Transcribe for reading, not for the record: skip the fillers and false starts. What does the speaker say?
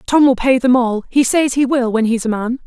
Tom will pay them all. He says he will when he's a man.